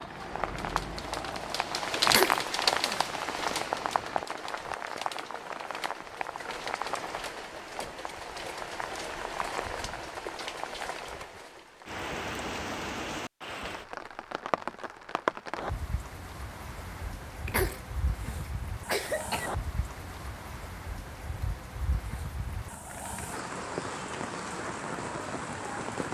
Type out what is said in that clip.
(no speech)